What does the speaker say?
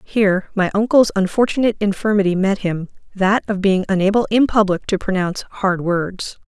Here, my uncle's unfortunate infirmity met him, that of being unable in public to pronounce hard words.